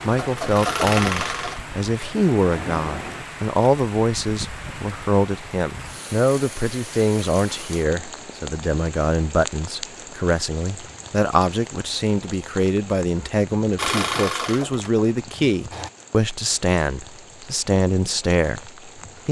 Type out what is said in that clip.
Michael felt almost as if he were a god, and all the voices were hurled at him. "No, the pretty things aren't here," said the demigod in buttons, caressingly. That object, which seemed to be created by the entanglement of 2 corkscrews, was really the key. He wished to stand and stare.